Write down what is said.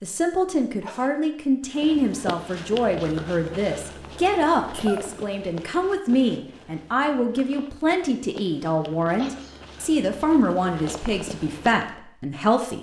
The simpleton could hardly contain himself for joy when he heard this. "Get up," he exclaimed, "and come with me, and I will give you plenty to eat, I'll warrant." See, the farmer wanted his pigs to be fat and healthy,